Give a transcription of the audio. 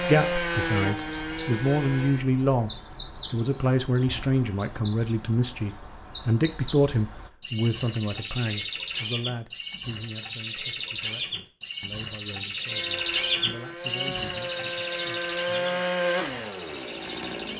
gap, besides, was more than usually long. It was a place where any stranger might come readily to mischief, and Dick bethought him, with something like a pang, of the lad whom he had so imperfectly corrected, laid by Roman soldiers, and the lapse of ages.